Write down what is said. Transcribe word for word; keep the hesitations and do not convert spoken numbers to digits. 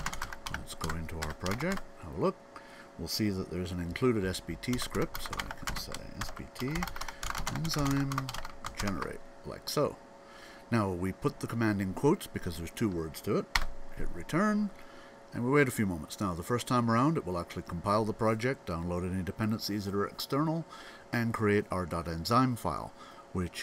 Let's go into our project, have a look. We'll see that there's an included S B T script, so I can say S B T enzyme generate, like so. Now we put the command in quotes because there's two words to it, hit return, and we wait a few moments. Now the first time around it will actually compile the project, download any dependencies that are external, and create our .enzyme file, which